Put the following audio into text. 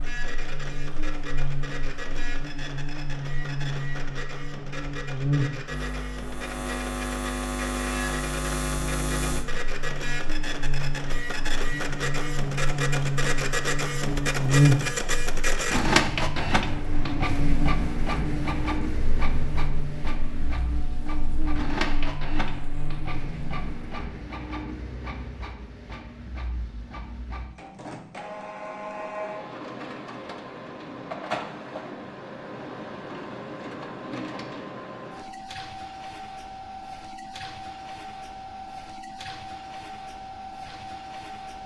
(no speech)